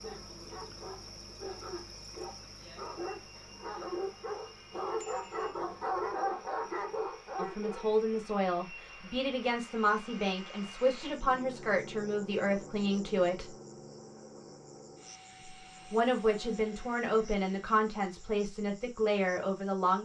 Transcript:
From its hold in the soil, beat it against the mossy bank, and swished it upon her skirt to remove the earth clinging to it, one of which had been torn open and the contents placed in a thick layer over the long